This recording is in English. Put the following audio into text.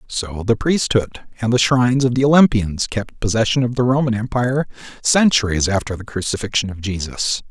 So the priesthood and the shrines of the Olympians kept possession of the Roman Empire centuries after the crucifixion of Jesus.